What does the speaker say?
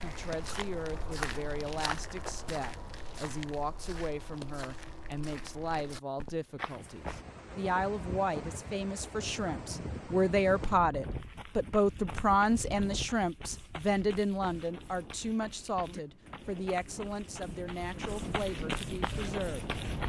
He treads the earth with a very elastic step as he walks away from her and makes light of all difficulties. The Isle of Wight is famous for shrimps, where they are potted, but both the prawns and the shrimps vended in London are too much salted for the excellence of their natural flavor to be preserved.